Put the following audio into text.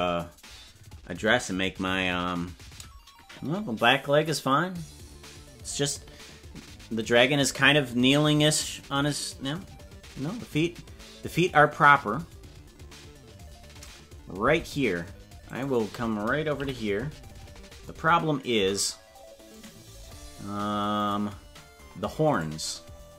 dress and make my, well, the back leg is fine. It's just, the dragon is kind of kneeling-ish on his, no, the feet are proper. Right here. I will come right over to here. The problem is, the horns.